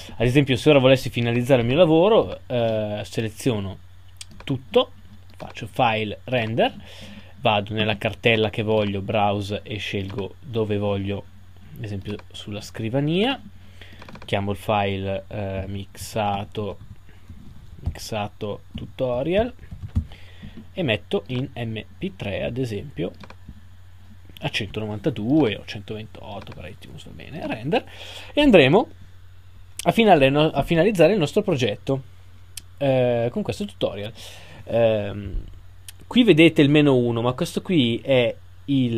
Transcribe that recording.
Ad esempio, se ora volessi finalizzare il mio lavoro, seleziono tutto, faccio file, render, vado nella cartella che voglio, browse, e scelgo dove voglio, ad esempio sulla scrivania, chiamo il file mixato tutorial e metto in mp3, ad esempio a 192 o 128 per iTunes, va bene, render, e andremo a finalizzare il nostro progetto con questo tutorial. Qui vedete il meno 1, ma questo qui è il